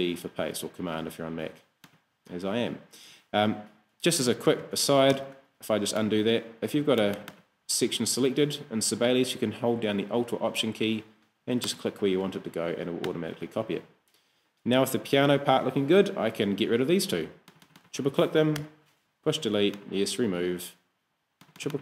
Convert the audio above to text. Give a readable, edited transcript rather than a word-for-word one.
B for paste, or Command if you're on Mac, as I am. Just as a quick aside, if I just undo that, if you've got a section selected in Sibelius, you can hold down the Alt or Option key and just click where you want it to go, and it will automatically copy it. Now with the piano part looking good, I can get rid of these two. Triple click them, push delete, yes, remove, triple